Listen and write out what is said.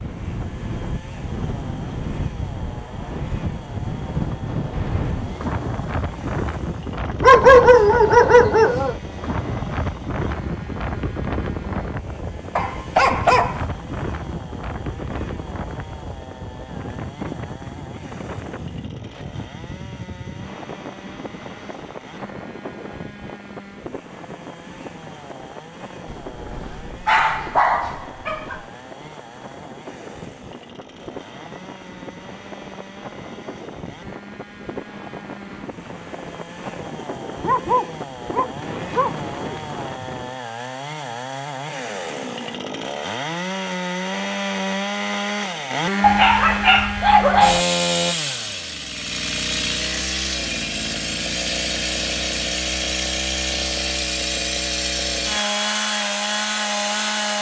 (no speech)